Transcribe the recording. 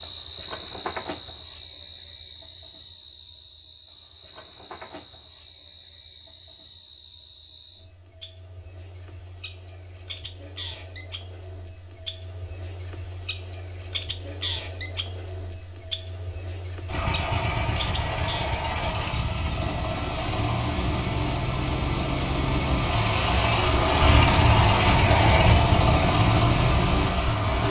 (no speech)